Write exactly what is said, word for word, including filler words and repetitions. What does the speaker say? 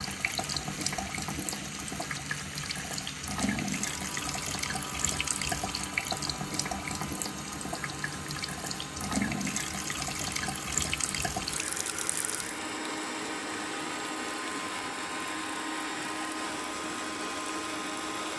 (no speech)